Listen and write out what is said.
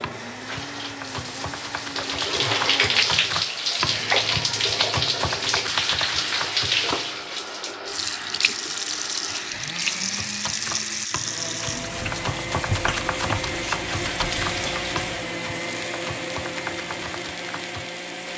(no speech)